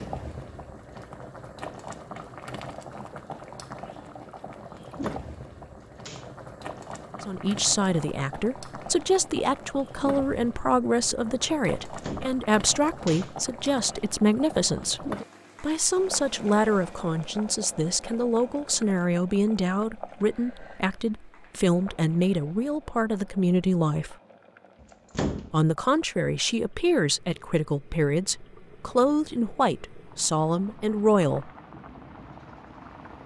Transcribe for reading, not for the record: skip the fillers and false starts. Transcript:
On each side of the actor suggest the actual color and progress of the chariot, and abstractly suggest its magnificence. By some such ladder of conscience as this can the local scenario be endowed, written, acted, filmed, and made a real part of the community life. On the contrary, she appears at critical periods, clothed in white, solemn and royal,